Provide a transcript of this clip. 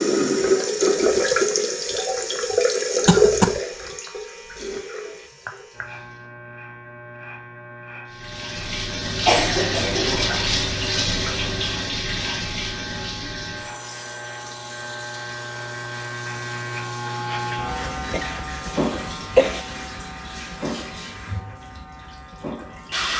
(no speech)